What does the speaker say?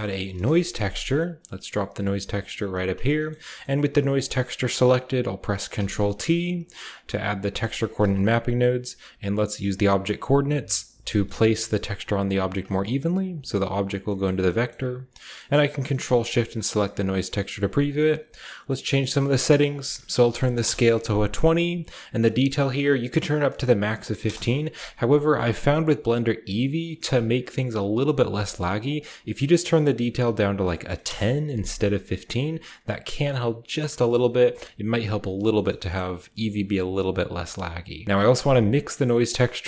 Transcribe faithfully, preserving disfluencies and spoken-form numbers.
Add a noise texture. Let's drop the noise texture right up here. And with the noise texture selected, I'll press Control T to add the texture coordinate mapping nodes. And let's use the object coordinates to place the texture on the object more evenly. So the object will go into the vector. And I can Control Shift and select the noise texture to preview it. Let's change some of the settings. So I'll turn the scale to a twenty, and the detail here, you could turn it up to the max of fifteen. However, I found with Blender Eevee to make things a little bit less laggy, if you just turn the detail down to like a ten instead of fifteen, that can help just a little bit. It might help a little bit to have Eevee be a little bit less laggy. Now I also want to mix the noise texture